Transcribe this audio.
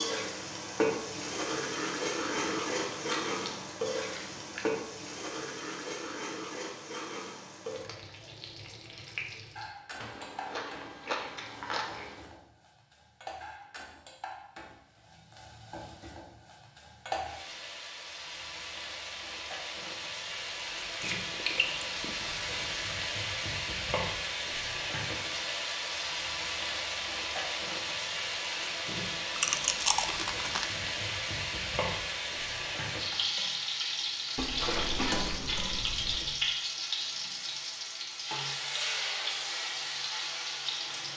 (no speech)